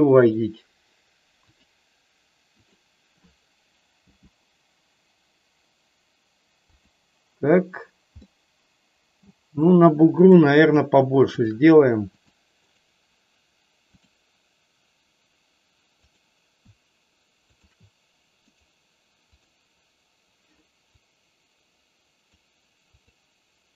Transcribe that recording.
вывозить. Так. Ну, на бугру, наверное, побольше сделаем.